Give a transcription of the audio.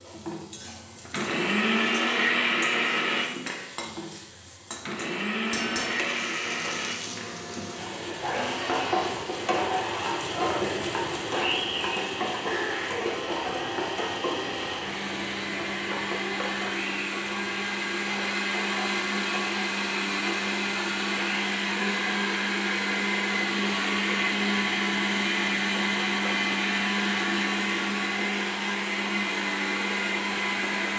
(no speech)